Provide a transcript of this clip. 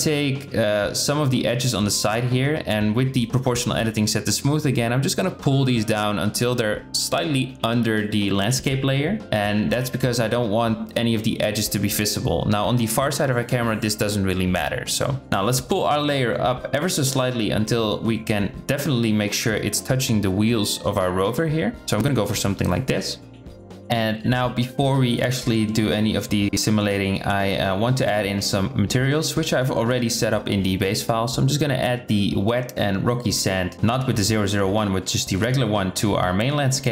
take some of the edges on the side here, and with the proportional editing set to smooth again, I'm just gonna pull these down until they're slightly under the landscape layer, and that's because I don't want any of the edges to be visible. Now on the far side of our camera, this doesn't really matter. So now let's pull our layer up ever so slightly until we can definitely make sure it's touching the wheels of our rover here. So I'm gonna go for something like this. And now before we actually do any of the simulating, I want to add in some materials, which I've already set up in the base file. So I'm just going to add the wet and rocky sand, not with the 001, but just the regular one, to our main landscape.